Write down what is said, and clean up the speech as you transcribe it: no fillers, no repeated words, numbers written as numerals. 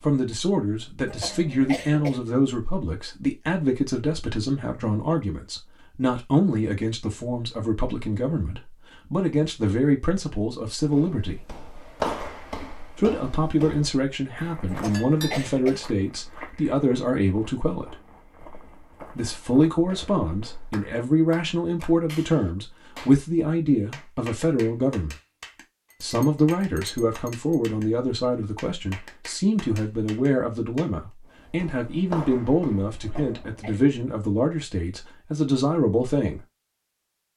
From the disorders that disfigure the annals of those republics, the advocates of despotism have drawn arguments, not only against the forms of republican government, but against the very principles of civil liberty. Should a popular insurrection happen in one of the Confederate states, the others are able to quell it. This fully corresponds, in every rational import of the terms, with the idea of a federal government. Some of the writers who have come forward on the other side of the question seem to have been aware of the dilemma, and have even been bold enough to hint at the division of the larger states as a desirable thing.